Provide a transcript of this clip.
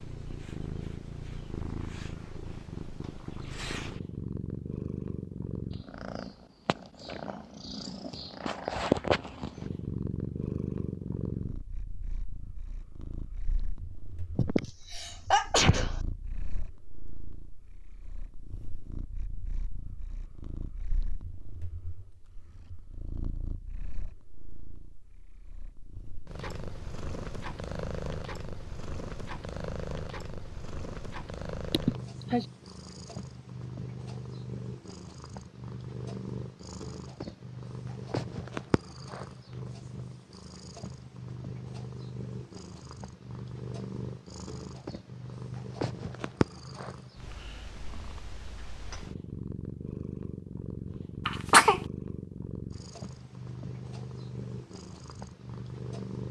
(no speech)